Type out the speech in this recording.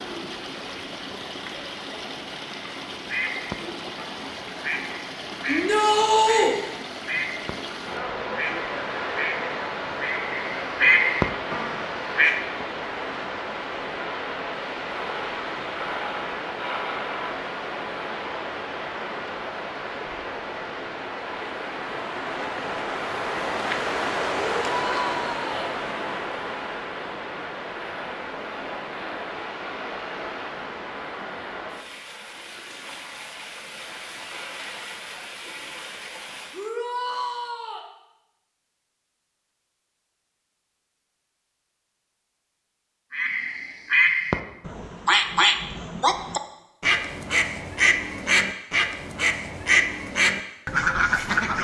(no speech)